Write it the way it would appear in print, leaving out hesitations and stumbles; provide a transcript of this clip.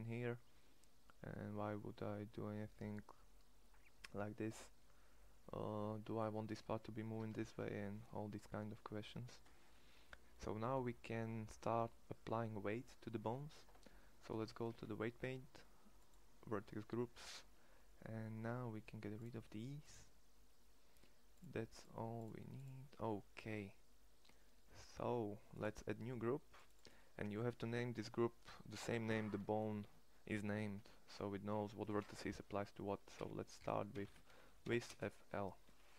here, and why would I do anything like this? Do I want this part to be moving this way, and all these kind of questions. So now we can start applying weight to the bones. So let's go to the weight paint, vertex groups, and now we can get rid of these. That's all we need. Okay, so let's add new group, and you have to name this group the same name the bone is named, so it knows what vertices applies to what. So let's start with FL.